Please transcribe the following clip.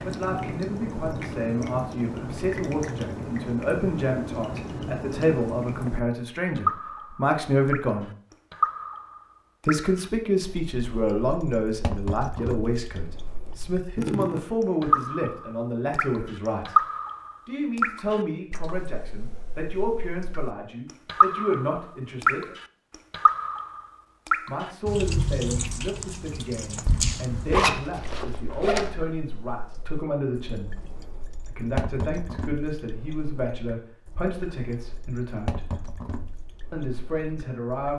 But life can never be quite the same after you've upset a water jug into an open jam tart at the table of a comparative stranger. Mike's nerve gone. His conspicuous features were a long nose and a light yellow waistcoat. Smith hit him on the former with his left and on the latter with his right. Do you mean to tell me, Comrade Jackson, that your appearance belied you, that you were not interested? Mike saw his assailant lift the stick again, and then laughed as the old Etonian's right took him under the chin. The conductor thanked goodness that he was a bachelor, punched the tickets, and retired. And his friends had arrived